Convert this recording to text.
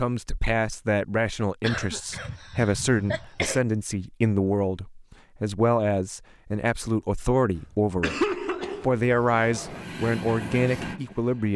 comes to pass that rational interests have a certain ascendancy in the world, as well as an absolute authority over it. For they arise where an organic equilibrium